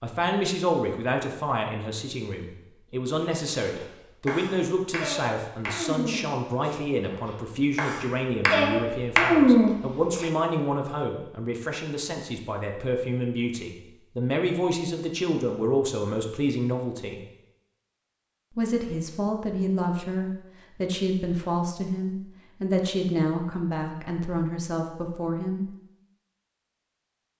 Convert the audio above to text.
I found Mrs. Ulrich without a fire in her sitting room. It was unnecessary. The windows looked to the south, and the sun shone brightly in upon a profusion of geraniums and European flowers, at once reminding one of home, and refreshing the senses by their perfume and beauty. The merry voices of the children were also a most pleasing novelty. Was it his fault that he loved her, that she had been false to him, and that she had now come back and thrown herself before him?